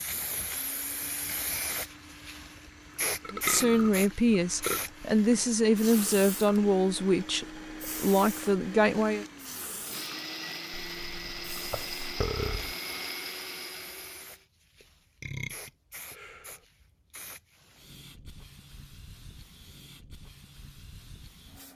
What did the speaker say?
soon reappears, and this is even observed on walls which, like the gateway,